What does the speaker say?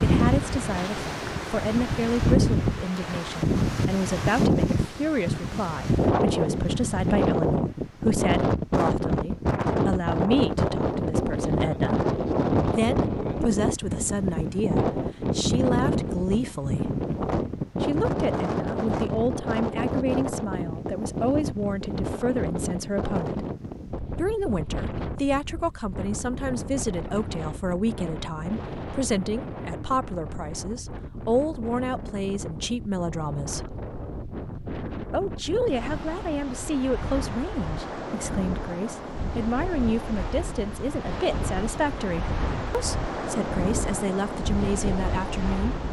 It had its desired effect, for Edna fairly bristled with indignation, and was about to make a furious reply when she was pushed aside by Elodie, who said, loftily, "Allow me to talk to this person, Edna." Then, possessed with a sudden idea, she laughed gleefully. She looked at Edna with the old-time aggravating smile that was always warranted to further incense her opponent. During the winter, theatrical companies sometimes visited Oakdale for a week at a time, presenting, at popular prices, old worn-out plays and cheap melodramas. "Oh, Julia, how glad I am to see you at close range," exclaimed Grace. "Admiring you from a distance isn't a bit satisfactory." "Said Grace as they left the gymnasium that afternoon.